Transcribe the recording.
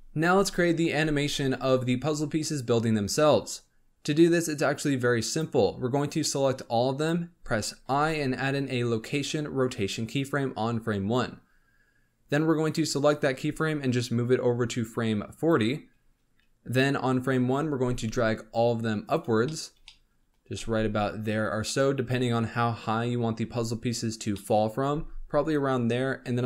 Now let's create the animation of the puzzle pieces building themselves. To do this, it's actually very simple. We're going to select all of them, press I, and add in a location rotation keyframe on frame 1. Then we're going to select that keyframe and just move it over to frame 40. Then on frame 1, we're going to drag all of them upwards, just right about there or so, depending on how high you want the puzzle pieces to fall from, probably around there. And then